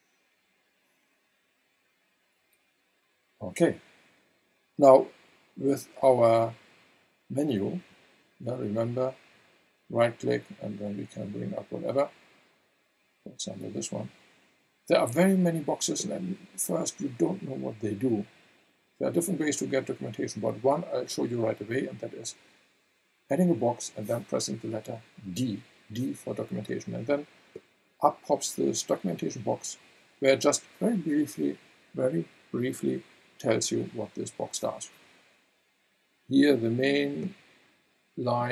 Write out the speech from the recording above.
Okay, now with our menu, remember, right click and then we can bring up whatever, for example this one. There are very many boxes and at first you don't know what they do. There are different ways to get documentation, but one I'll show you right away, and that is adding a box and then pressing the letter D, D for documentation, and then up pops this documentation box where it just very briefly tells you what this box does. Here the main line